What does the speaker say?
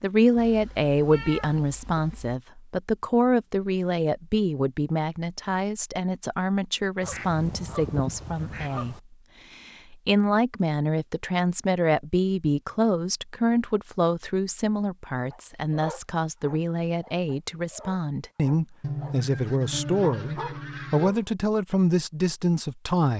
The relay at A would be unresponsive, but the core of the relay at B would be magnetized and its armature respond to signals from A. In like manner, if the transmitter at B be closed, current would flow through similar parts and thus cause the relay at A to respond. As if it were a story, or whether to tell it from this distance of time.